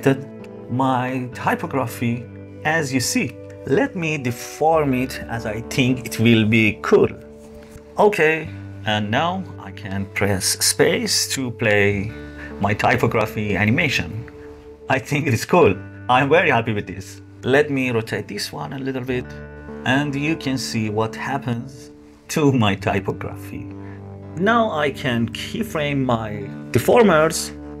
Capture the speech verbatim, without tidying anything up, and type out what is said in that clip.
my typography as you see. Let me deform it as I think it will be cool. Okay, and now I can press space to play my typography animation. I think it is cool. I'm very happy with this. Let me rotate this one a little bit and you can see what happens to my typography. Now I can keyframe my deformers